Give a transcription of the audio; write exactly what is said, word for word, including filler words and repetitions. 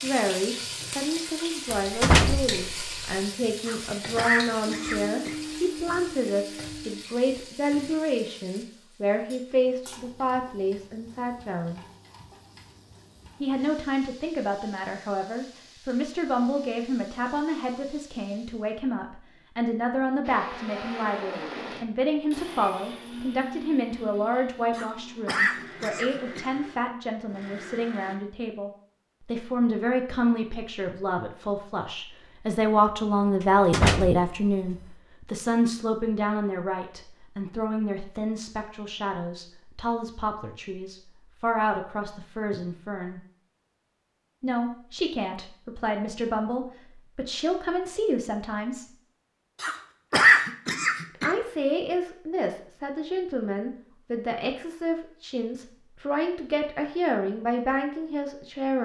Very. Turning to his driver slowly and taking a brown armchair, he planted it with great deliberation where he faced the fireplace and sat down. He had no time to think about the matter, however, for Mister Bumble gave him a tap on the head with his cane to wake him up, and another on the back to make him lively, and bidding him to follow, conducted him into a large whitewashed room, where eight or ten fat gentlemen were sitting round a table. They formed a very comely picture of love at full flush, as they walked along the valley that late afternoon, the sun sloping down on their right, and throwing their thin spectral shadows, tall as poplar trees, far out across the furze and fern. "No, she can't," replied Mister Bumble, "but she'll come and see you sometimes." "I say is this," said the gentleman with the excessive chins, trying to get a hearing by banging his chair